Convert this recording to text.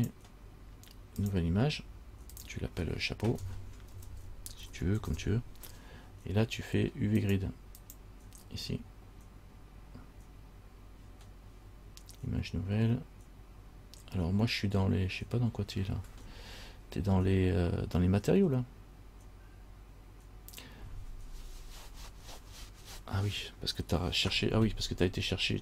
une nouvelle image, tu l'appelles chapeau, si tu veux, comme tu veux, et là tu fais UV grid, ici, image nouvelle. Alors moi je suis dans les, je sais pas dans quoi tu es là, tu es dans les matériaux là. Ah oui, parce que tu as cherché, ah oui, parce que tu as été chercher,